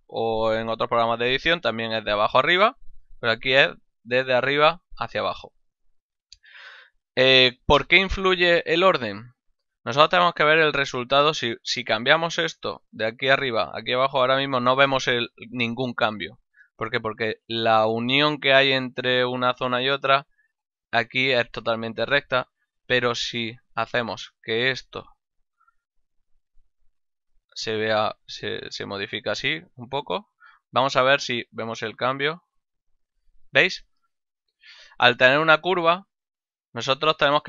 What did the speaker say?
o en otros programas de edición también es de abajo arriba, pero aquí es desde arriba hacia abajo. ¿Por qué influye el orden? Nosotros tenemos que ver el resultado. Si cambiamos esto de aquí arriba, aquí abajo, ahora mismo no vemos ningún cambio. ¿Por qué? Porque la unión que hay entre una zona y otra aquí es totalmente recta, pero si hacemos que esto se modifica así un poco, vamos a ver si vemos el cambio. ¿Veis? Al tener una curva, nosotros tenemos